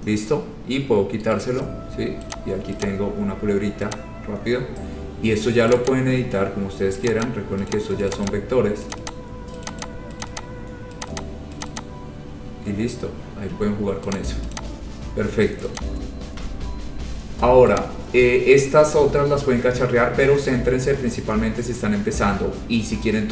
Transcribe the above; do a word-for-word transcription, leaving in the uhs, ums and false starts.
Listo, y puedo quitárselo, ¿sí? Y aquí tengo una culebrita rápido, y esto ya lo pueden editar como ustedes quieran. Recuerden que estos ya son vectores y listo, ahí pueden jugar con eso. Perfecto. Ahora eh, estas otras las pueden cacharrear, pero céntrense principalmente si están empezando, y si quieren